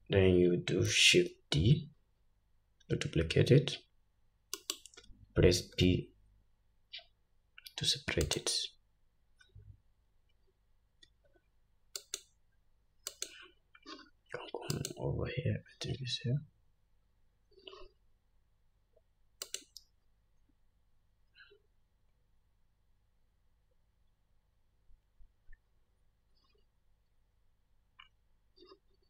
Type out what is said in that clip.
then you do Shift D to duplicate it, press P to separate it. Come over here, I think it's here.